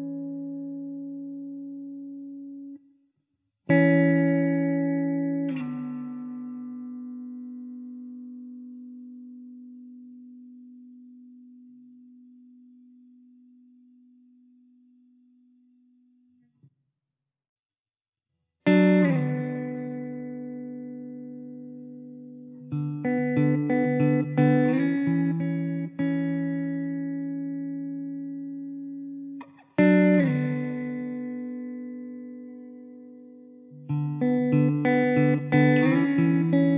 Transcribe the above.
(no speech)